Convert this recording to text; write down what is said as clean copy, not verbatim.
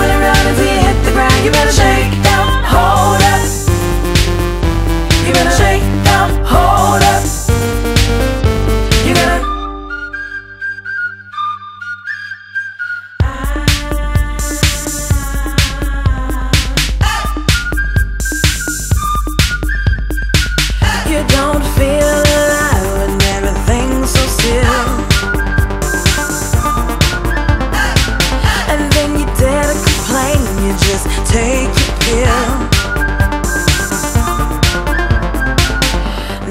Around until you hit the ground. You better shake up, hold up. You better shake up, hold up. You gotta. You don't feel alive when everything's so still, and then you dare to complain. You just take your pill.